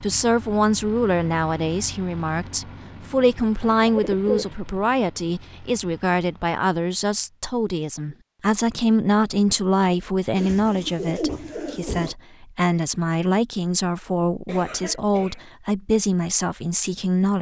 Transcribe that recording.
to serve one's ruler nowadays, he remarked. Fully complying with the rules of propriety is regarded by others as toadyism. As I came not into life with any knowledge of it, he said, and as my likings are for what is old, I busy myself in seeking knowledge.